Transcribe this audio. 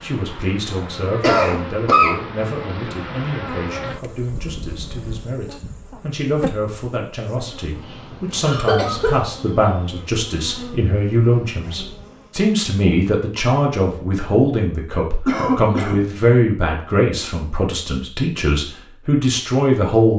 She was pleased to observe that Lady Delacour never omitted any occasion of doing justice to his merit, and she loved her for that generosity which sometimes passed the bounds of justice in her eulogiums. It seems to me that the charge of withholding the cup comes with very bad grace from Protestant teachers, who destroy the whole